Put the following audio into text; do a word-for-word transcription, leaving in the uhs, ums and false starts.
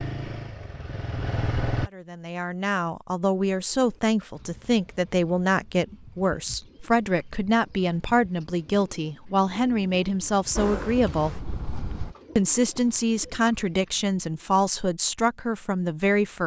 Better than they are now, although we are so thankful to think that they will not get worse. Frederick could not be unpardonably guilty, while Henry made himself so agreeable. Consistencies, contradictions, and falsehoods struck her from the very first.